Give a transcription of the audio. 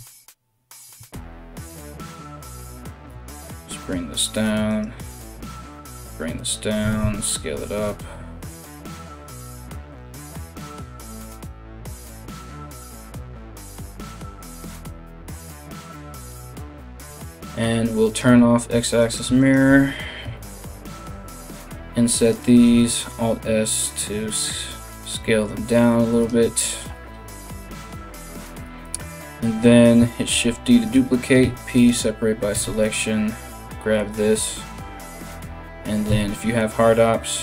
Just bring this down, scale it up. And we'll turn off X-axis mirror and set these, Alt-S to scale them down a little bit. And then hit Shift-D to duplicate, P, separate by selection, grab this. And then if you have hard ops,